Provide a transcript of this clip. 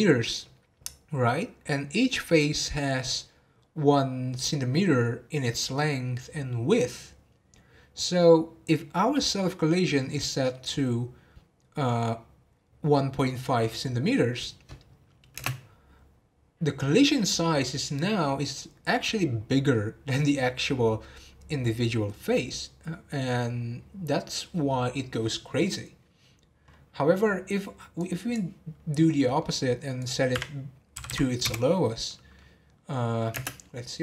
meters, right? And each face has 1 centimeter in its length and width. So if our self-collision is set to 1.5 centimeters, the collision size is actually bigger than the actual individual face, and that's why it goes crazy. However, if we do the opposite and set it to its lowest, let's see